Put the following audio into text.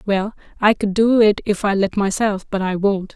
Well, I could do it if I let myself, but I won't.